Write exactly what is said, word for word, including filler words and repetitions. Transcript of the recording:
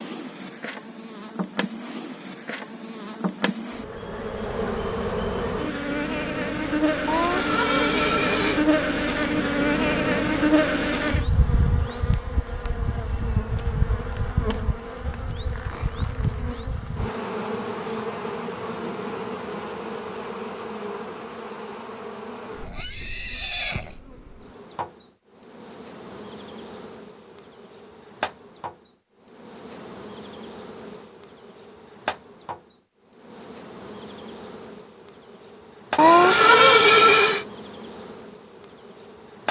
(no speech)